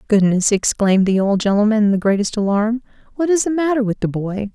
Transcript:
"Goodness!" exclaimed the old gentleman in the greatest alarm. "What is the matter with the boy?"